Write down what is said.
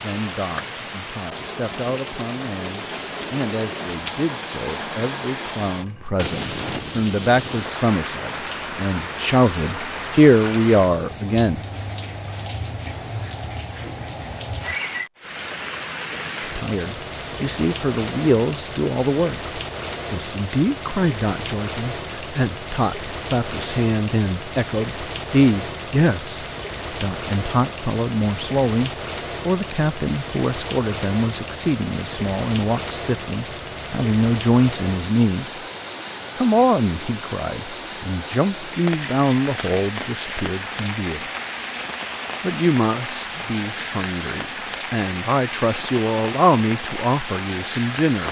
Then Dot and Tot stepped out upon land, and as they did so every clown present turned a backward somersault and shouted, "Here we are again!" Tired, you see, for the wheels do all the work. "Yes, indeed!" cried Dot joyfully, and Tot clapped his hands and echoed, "'Deed, yes!" Dot and Tot followed more slowly, for the captain who escorted them was exceedingly small and walked stiffly, having no joints in his knees. "Come on!" he cried, and jumping down the hold disappeared from view. "But you must be hungry, and I trust you will allow me to offer you some dinner,"